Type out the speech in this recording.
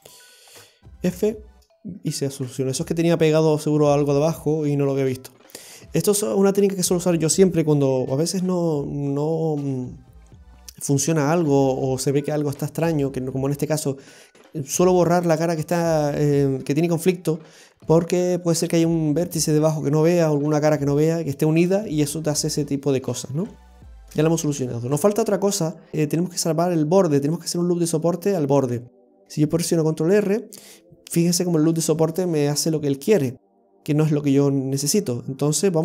F y se soluciona. Eso es que tenía pegado seguro algo debajo y no lo había visto. Esto es una técnica que suelo usar yo siempre cuando a veces no funciona algo o se ve que algo está extraño, que como en este caso suelo borrar la cara que tiene conflicto, porque puede ser que haya un vértice debajo que no vea o alguna cara que no vea, que esté unida, y eso te hace ese tipo de cosas, ¿no? Ya lo hemos solucionado. Nos falta otra cosa, tenemos que salvar el borde, tenemos que hacer un loop de soporte al borde. Si yo presiono Control R, fíjense como el loop de soporte me hace lo que él quiere, que no es lo que yo necesito. Entonces vamos